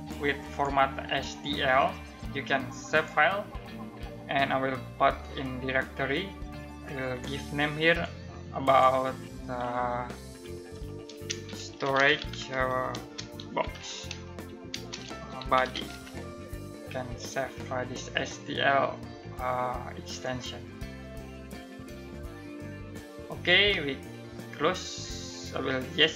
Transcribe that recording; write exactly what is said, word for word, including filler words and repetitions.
with format H D L, you can save file, and I will put in directory. I will give name here about uh, storage uh, box uh, body. You can save uh, this H D L uh, extension. Okay, we close. I will yes